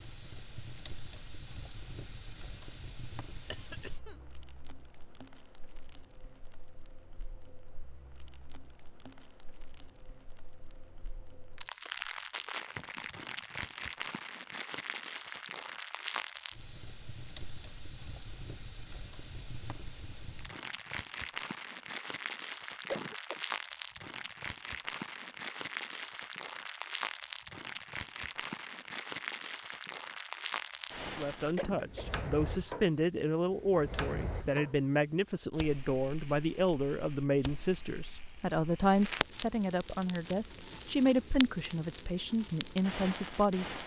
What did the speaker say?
Left untouched, though suspended in a little oratory that had been magnificently adorned by the elder of the maiden sisters. At other times, setting it up on her desk, she made a pincushion of its patient and inoffensive body